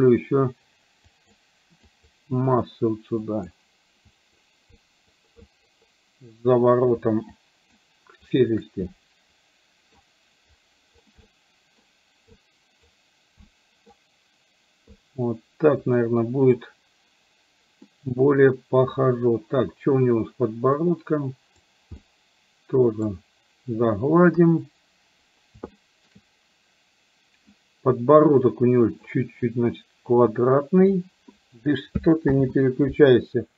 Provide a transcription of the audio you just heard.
еще массу сюда. С заворотом к челюсти. Вот так, наверное, будет более похожо. Так, что у него с подбородком? Тоже загладим. Подбородок у него чуть-чуть, значит, квадратный. Ты что ты не переключайся.